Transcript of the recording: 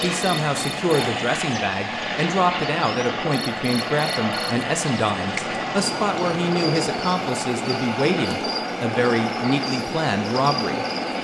He somehow secured the dressing bag and dropped it out at a point between Grantham and Essendine, a spot where he knew his accomplices would be waiting, a very neatly planned robbery.